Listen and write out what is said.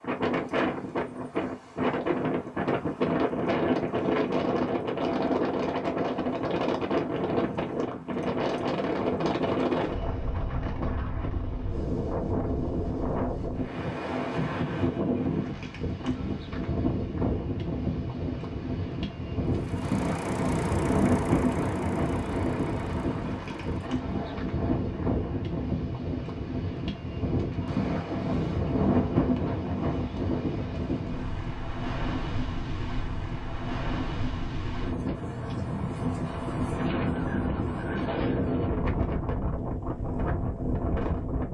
(no speech)